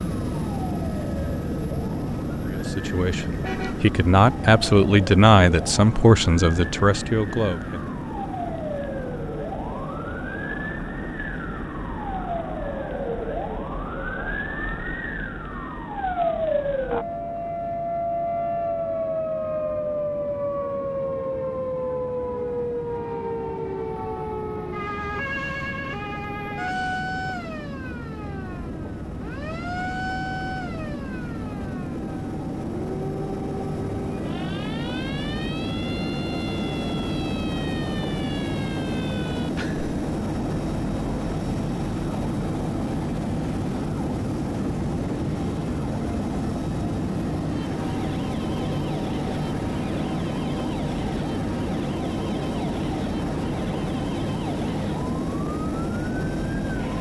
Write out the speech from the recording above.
Situation. He could not absolutely deny that some portions of the terrestrial globe had